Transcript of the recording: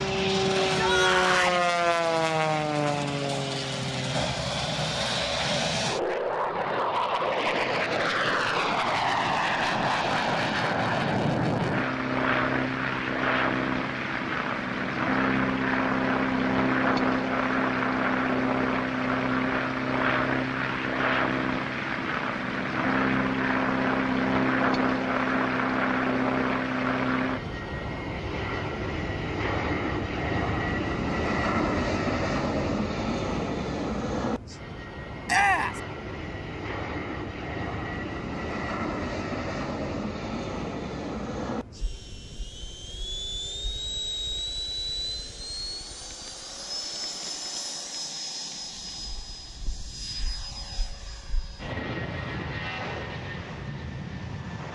(no speech)